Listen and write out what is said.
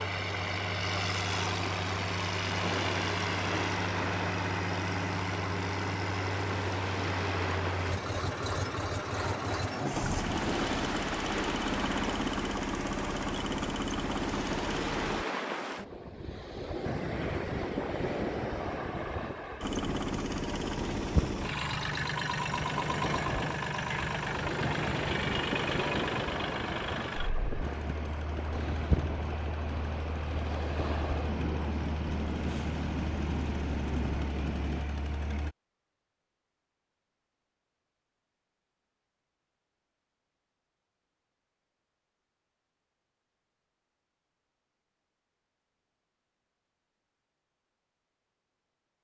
(no speech)